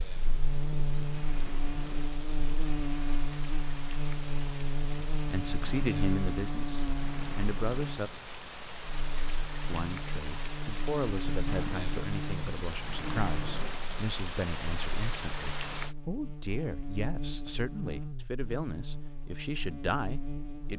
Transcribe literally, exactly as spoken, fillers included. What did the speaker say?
and succeeded him in the business, and a brother sub one killed. Before Elizabeth had time for anything but a blush of surprise, Missus Bennet answered instantly, "Oh dear, yes, certainly. Fit of illness. If she should die, it